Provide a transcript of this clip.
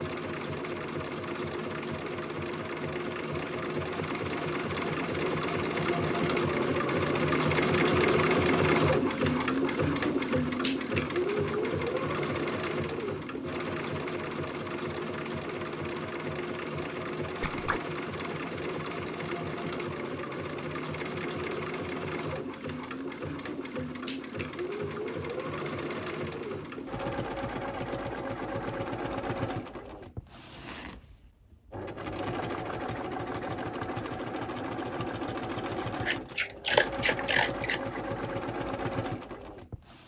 (no speech)